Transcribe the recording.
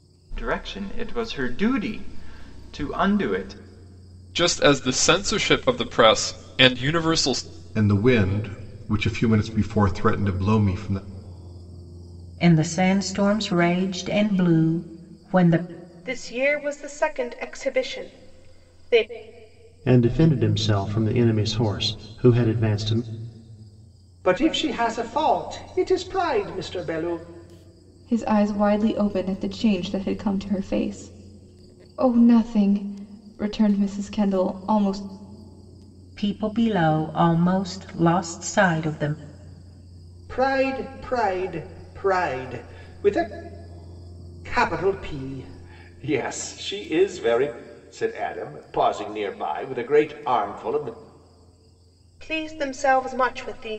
direction, it was her duty to undo it. Just as the censorship of the press and universal... And the wind, which a few minutes before threatened to blow me from the... And the sandstorms raged and blew when the... This year was the second exhibition. And defended himself from the enemy's horse, who had advanced him. But if she has a fault, it is pride, Mr. Bellew. His eyes widely opened at the change that had come to her face. Oh, nothing, returned Mrs. Kendall, almost... People below almost lost sight of them. Pride, pride, pride, with a capital P. Yes, she is very, said Adam, pausing nearby with a great armful of... Pleased themselves much with the